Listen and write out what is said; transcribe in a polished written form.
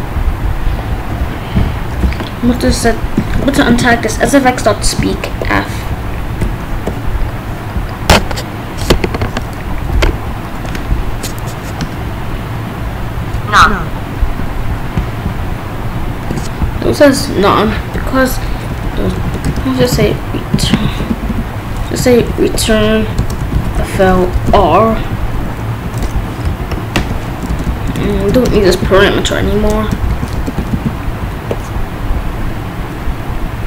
What is it? Bitte Antarktis. SFX.speak F. None. It says none because I'll just say return FLR. We don't need this parameter anymore.